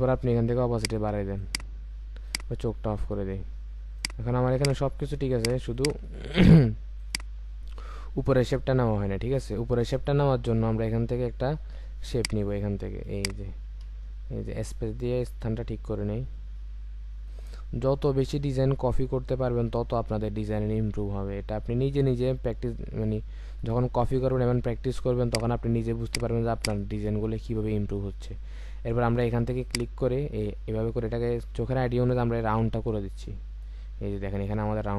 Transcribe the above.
এবার আপনি এখান থেকে অপাসিটি বাড়াই দেন, চোখটা অফ করে দেই। এখন আমার এখানে সব কিছু ঠিক আছে, শুধু উপরের শেপটা নেওয়া হয় না। ঠিক আছে, উপরের শেপটা নেওয়ার জন্য আমরা এখান থেকে একটা শেপ নিব। এখান থেকে এই যে স্পেস দিয়ে স্থানটা ঠিক করে নেই। যত বেশি ডিজাইন কপি করতে পারবেন তত আপনাদের ডিজাইন ইমপ্রুভ হবে। এটা আপনি নিজে নিজে প্র্যাকটিস, মানে যখন কপি করবেন এবং প্র্যাকটিস করবেন তখন আপনি নিজে বুঝতে পারবেন যে আপনার ডিজাইনগুলো কীভাবে ইমপ্রুভ হচ্ছে। এরপর আমরা এখান থেকে ক্লিক করে এভাবে করে এটাকে চোখের আইডিয়া অনুযায়ী আমরা রাউন্ডটা করে দিচ্ছি। এই যে দেখেন এখানে আমাদের রাউন্ড